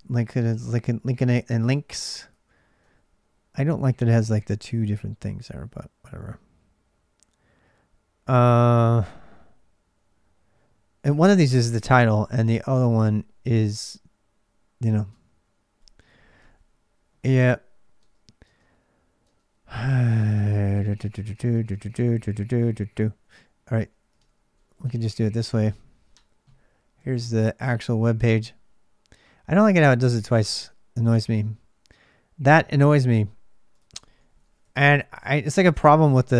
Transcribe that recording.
Link and links. I don't like that it has like the two different things there, but whatever. And one of these is the title, and the other one is, you know, yeah. All right, we can just do it this way. Here's the actual web page. I don't like it how it does it twice. It annoys me. That annoys me. And it's like a problem with the